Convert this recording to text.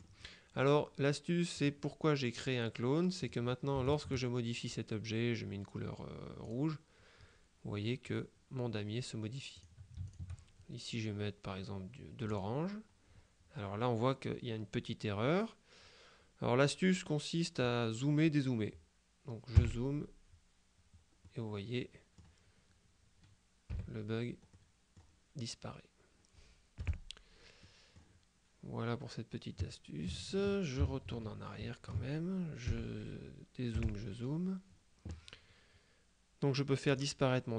Alors l'astuce, c'est pourquoi j'ai créé un clone, c'est que maintenant lorsque je modifie cet objet, je mets une couleur rouge, vous voyez que mon damier se modifie. Ici je vais mettre par exemple de l'orange. Alors là on voit qu'il y a une petite erreur. Alors l'astuce consiste à zoomer, dézoomer. Donc je zoome et vous voyez le bug disparaît. Voilà pour cette petite astuce. Je retourne en arrière quand même. Je dézoome, je zoome. Donc je peux faire disparaître mon